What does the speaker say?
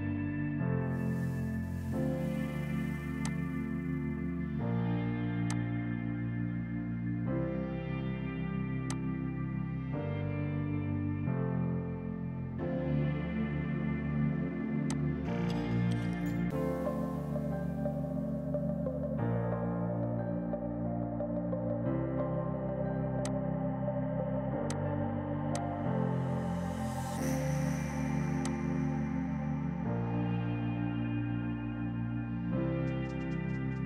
(no speech)